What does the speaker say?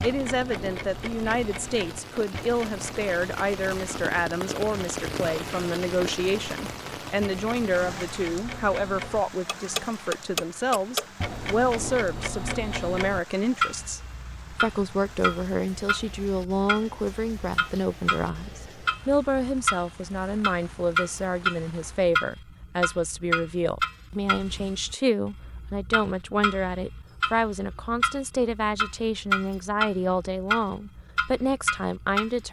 It is evident that the United States could ill have spared either Mr. Adams or Mr. Clay from the negotiation, and the joinder of the two, however fraught with discomfort to themselves, well served substantial American interests. Freckles worked over her until she drew a long, quivering breath and opened her eyes. Milburgh himself was not unmindful of this argument in his favor, as was to be revealed. Me, I am changed too, and I don't much wonder at it, for I was in a constant state of agitation and anxiety all day long. But next time I am determined